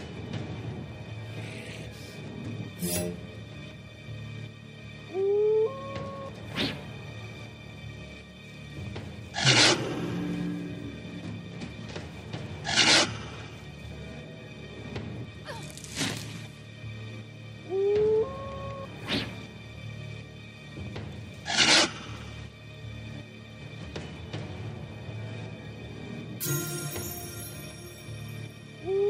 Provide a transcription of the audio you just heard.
(no speech)